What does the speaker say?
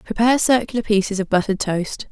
Prepare circular pieces of buttered toast.